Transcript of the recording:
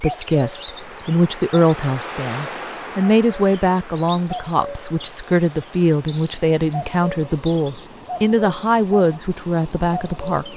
its gist, in which the Earl's house stands, and made his way back along the copse which skirted the field in which they had encountered the bull, into the high woods which were at the back of the park.